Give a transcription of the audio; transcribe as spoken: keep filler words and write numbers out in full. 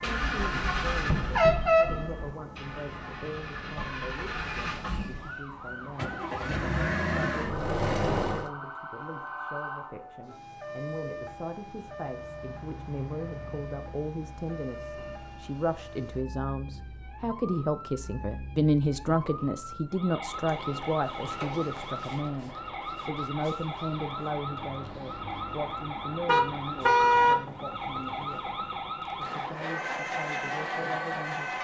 Having never once embraced the being become they wish to get, which you do so now, struggled with everything in order to release the show of affection, and when at the sight of his face, into which memory had called up all his tenderness, she rushed into his arms, how could he help kissing her? Even in his drunkenness he did not strike his wife as he would have struck a man. It was an open-handed blow he gave her, what in familiar manuals is called a box on the ear. But the day she played the record of it on her